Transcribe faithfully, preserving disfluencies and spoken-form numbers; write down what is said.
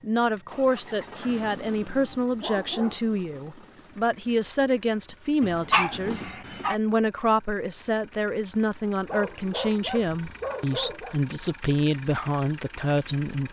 Not, of course, that he had any personal objection to you, but he is set against female teachers, and when a cropper is set, there is nothing on earth can change him. And disappeared behind the curtain and